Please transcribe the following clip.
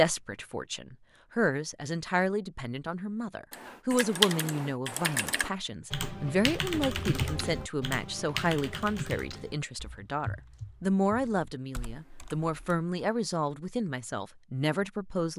desperate fortune, hers as entirely dependent on her mother, who was a woman you know of violent passions, and very unlikely to consent to a match so highly contrary to the interest of her daughter. The more I loved Amelia, the more firmly I resolved within myself never to propose